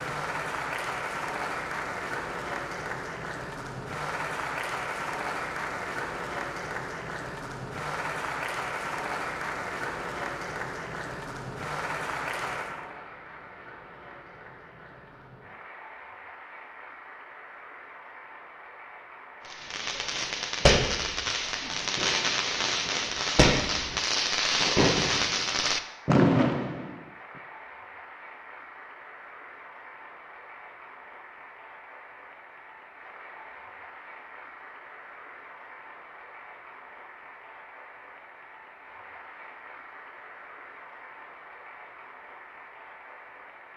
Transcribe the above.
(no speech)